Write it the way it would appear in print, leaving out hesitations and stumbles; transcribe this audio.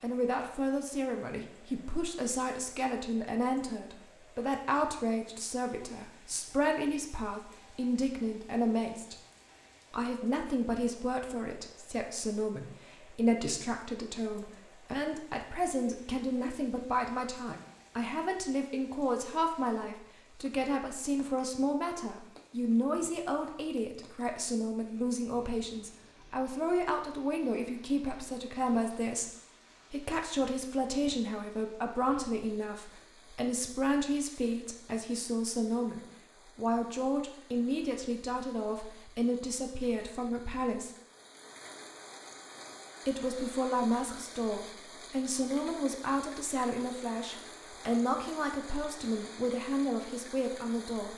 and without further ceremony, he pushed aside the skeleton and entered. But that outraged servitor sprang in his path, indignant and amazed. "I have nothing but his word for it," said Sir Norman, in a distracted tone, "and at present can do nothing but bide my time. I haven't lived in courts half my life to get up a scene for a small matter." "You noisy old idiot," cried Sir Norman, losing all patience. "I will throw you out of the window if you keep up such a clamour as this." He cut short his flirtation, however, abruptly enough, and sprang to his feet as he saw Sir Norman, while George immediately darted off and disappeared from the palace. It was before La Masque's door, and Sir Norman was out of the cellar in a flash, and knocking like a postman with the handle of his whip on the door.